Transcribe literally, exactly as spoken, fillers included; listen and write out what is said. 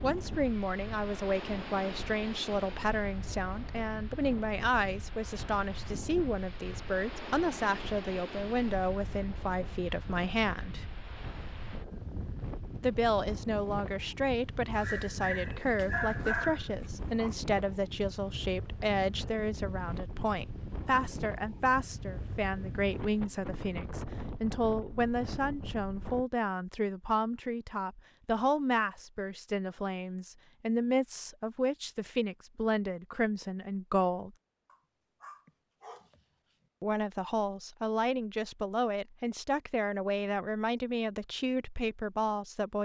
One spring morning, I was awakened by a strange little pattering sound, and opening my eyes, was astonished to see one of these birds on the sash of the open window within five feet of my hand. The bill is no longer straight, but has a decided curve like the thrush's, and instead of the chisel-shaped edge, there is a rounded point. Faster and faster fanned the great wings of the phoenix, until when the sun shone full down through the palm tree top, the whole mass burst into flames, in the midst of which the phoenix blended crimson and gold. One of the holes, alighting just below it, and stuck there in a way that reminded me of the chewed paper balls that boys